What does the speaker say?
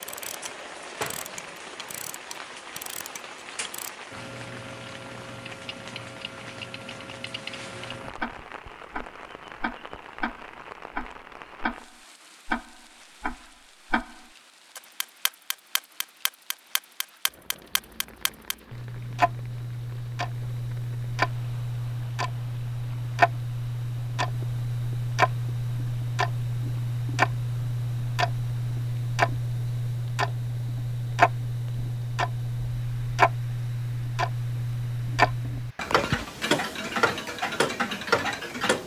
(no speech)